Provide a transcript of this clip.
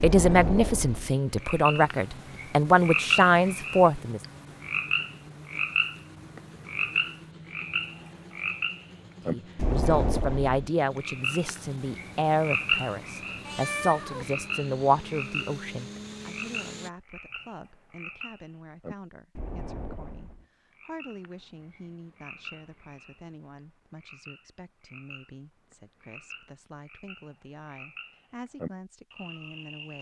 It is a magnificent thing to put on record, and one which shines forth in this. Results from the idea which exists in the air of Paris, as salt exists in the water of the ocean. I hit her a rap with a club in the cabin where I found her, answered Corny, heartily wishing he need not share the prize with anyone, much as you expect to, maybe, said Chris, with a sly twinkle of the eye, as he glanced at Corny and then away.